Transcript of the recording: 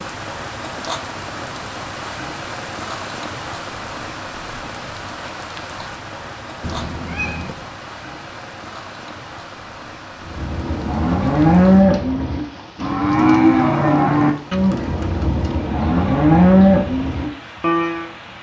(no speech)